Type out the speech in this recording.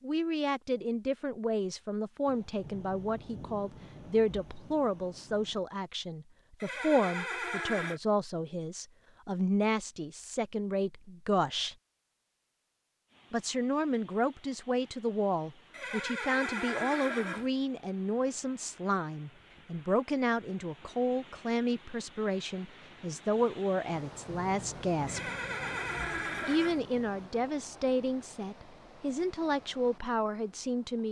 We reacted in different ways from the form taken by what he called their deplorable social action. The form, the term was also his, of nasty, second-rate gush. But Sir Norman groped his way to the wall, which he found to be all over green and noisome slime, and broken out into a cold, clammy perspiration as though it were at its last gasp. Even in our devastating set, his intellectual power had seemed to me